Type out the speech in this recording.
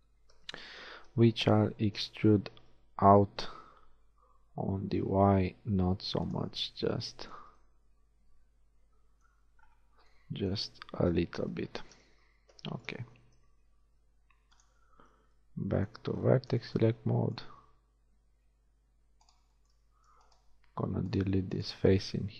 We shall extrude out on the Y, not so much, just a little bit. Okay, back to vertex select mode. Gonna delete this face in